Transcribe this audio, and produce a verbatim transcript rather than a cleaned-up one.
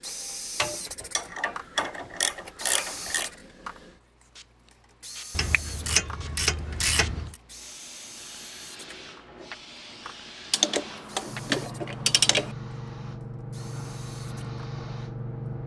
(no speech)